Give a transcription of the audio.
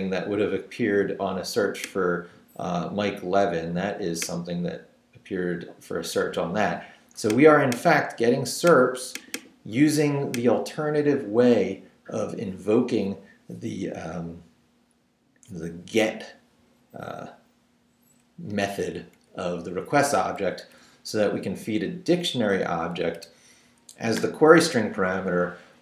that would have appeared on a search for Mike Levin. That is something that appeared for a search on that. So we are in fact getting SERPs using the alternative way of invoking the get method of the request object, so that we can feed a dictionary object as the query string parameter